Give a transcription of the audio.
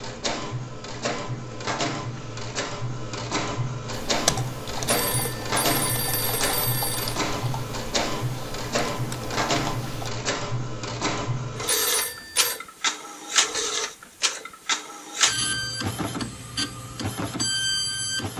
(no speech)